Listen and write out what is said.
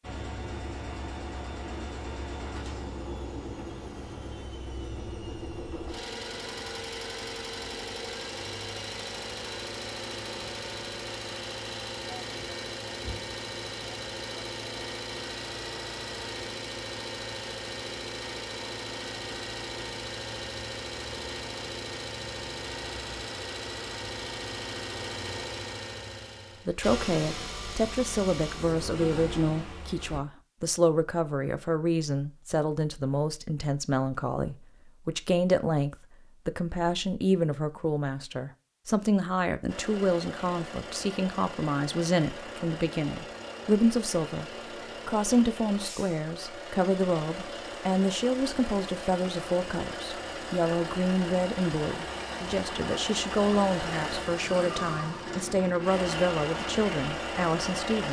The trochaic, tetrasyllabic verse of the original Quichua, the slow recovery of her reason settled into the most intense melancholy, which gained at length the compassion even of her cruel master. Something higher than two wills in conflict seeking compromise was in it from the beginning. Ribbons of silver, crossing to form squares, covered the robe, and the shield was composed of feathers of 4 colors, yellow, green, red, and blue. Suggested that she should go alone perhaps for a shorter time and stay in her brother's villa with the children, Alice and Stephen.